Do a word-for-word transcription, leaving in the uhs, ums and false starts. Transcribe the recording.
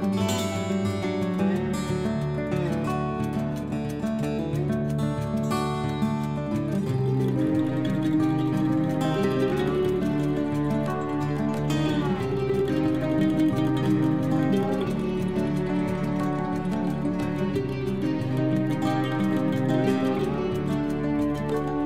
(no speech)